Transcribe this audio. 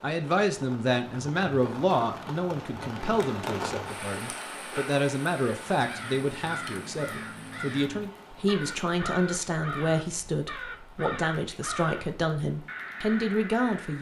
I advised them that, as a matter of law, no one could compel them to accept the pardon, but that as a matter of fact, they would have to accept it. For the attorney... He was trying to understand where he stood, what damage the strike had done him. Ken did regard for